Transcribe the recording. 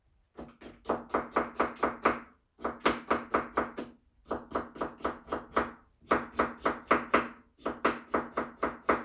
(no speech)